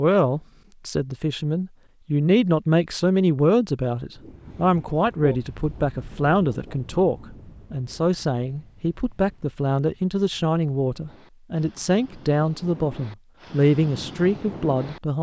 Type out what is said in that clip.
"Well," said the fisherman, "you need not make so many words about it. I am quite ready to put back a flounder that can talk." And so saying, he put back the flounder into the shining water, and it sank down to the bottom, leaving a streak of blood behind.